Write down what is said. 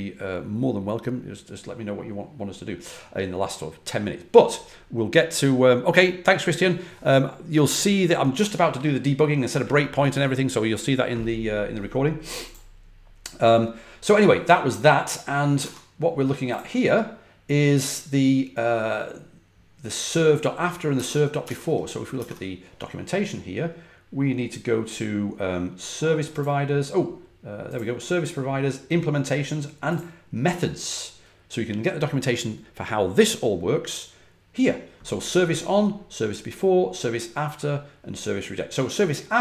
more than welcome. Just let me know what you want us to do in the last sort of 10 minutes. But we'll get to... okay, thanks, Christian. You'll see that I'm just about to do the debugging and set a breakpoint and everything, so you'll see that in the recording. So anyway, that was that, and what we're looking at here is the serve.after and the serve.before. So if we look at the documentation here, we need to go to service providers. There we go, service providers, implementations, and methods. So you can get the documentation for how this all works here. So service on, service before, service after, and service reject. So service after